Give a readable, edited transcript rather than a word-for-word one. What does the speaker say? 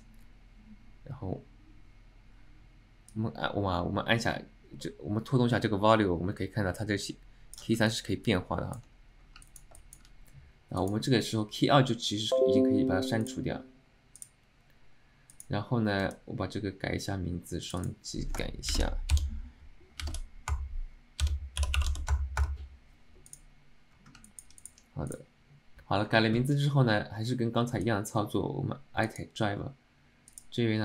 然后我们按下我们拖动一下这个 value， 我们可以看到它这个 key3 是可以变化的哈。然后我们这个时候 key2 就其实已经可以把它删除掉。然后呢，我把这个改一下名字，双击改一下。好的，好了，改了名字之后呢，还是跟刚才一样的操作，我们 iTag driver 这边呢。